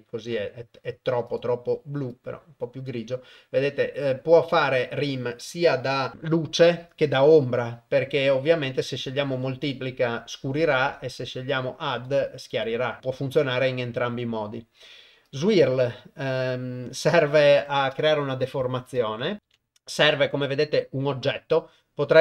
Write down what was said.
così è troppo blu, però un po' più grigio. Vedete, può fare rim sia da luce che da ombra, perché ovviamente se scegliamo moltiplica scurirà e se scegliamo add schiarirà. Può funzionare in entrambi i modi. Swirl serve a creare una deformazione, serve, come vedete, un oggetto.